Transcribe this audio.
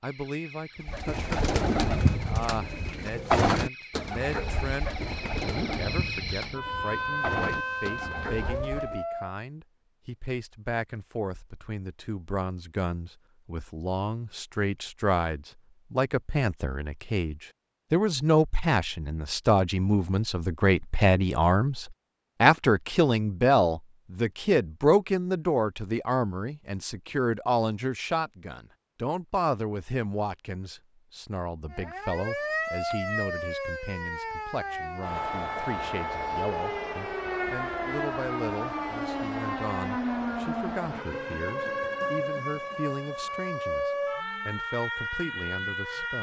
I believe I can touch her. Ned Trent. Will you ever forget her frightened white face begging you to be kind? He paced back and forth between the two bronze guns, with long, straight strides, like a panther in a cage. There was no passion in the stodgy movements of the great paddy arms. After killing Bell, the Kid broke in the door to the armory and secured Ollinger's shotgun. "Don't bother with him, Watkins," snarled the big fellow, as he noted his companion's complexion run through 3 shades of yellow. And little by little, as he went on, she forgot her fears, even her feeling of strangeness, and fell completely under the spell.